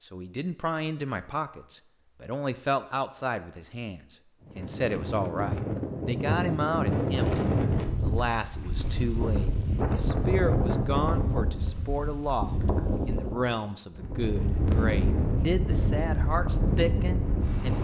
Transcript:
so he didn't pry into my pockets, but only felt outside with his hands, and said it was all right. They got him out and emptied him. Alas, it was too late. His spirit was gone for to sport aloft in the realms of the good and great. Did the sad hearts thicken and